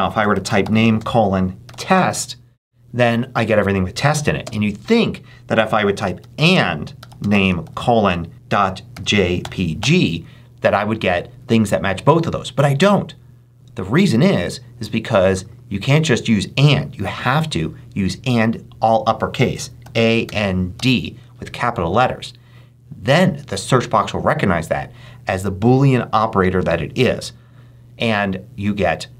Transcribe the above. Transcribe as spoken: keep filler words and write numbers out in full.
Now, if I were to type name colon test, then I get everything with test in it. And you'd think that if I would type and name colon dot jpg that I would get things that match both of those. But I don't. The reason is, is because you can't just use and. You have to use and all uppercase. A N D with capital letters. Then the search box will recognize that as the Boolean operator that it is. And you get